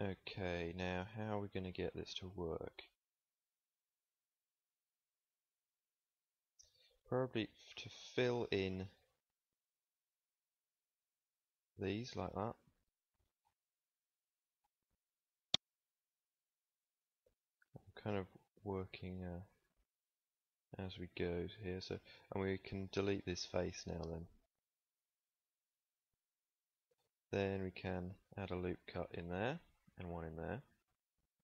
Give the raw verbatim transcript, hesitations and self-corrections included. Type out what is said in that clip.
Okay, now how are we going to get this to work? Probably to fill in these like that. I'm kind of working uh, as we go here, so and we can delete this face now then. Then we can add a loop cut in there and one in there.